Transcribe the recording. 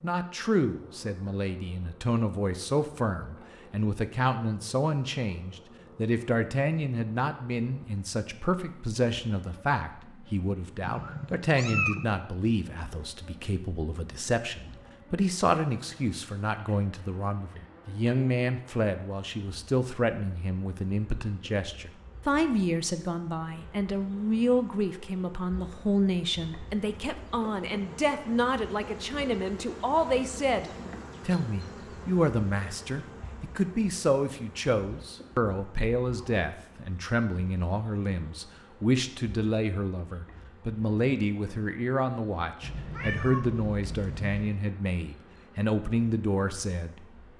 "Not true," said Milady in a tone of voice so firm, and with a countenance so unchanged, that if D'Artagnan had not been in such perfect possession of the fact, he would have doubted. D'Artagnan did not believe Athos to be capable of a deception, but he sought an excuse for not going to the rendezvous. The young man fled while she was still threatening him with an impotent gesture. 5 years had gone by, and a real grief came upon the whole nation. And they kept on, and Death nodded like a Chinaman to all they said. "Tell me, you are the master. It could be so if you chose." The girl, pale as death, and trembling in all her limbs, wished to delay her lover, but Milady, with her ear on the watch, had heard the noise D'Artagnan had made, and opening the door, said,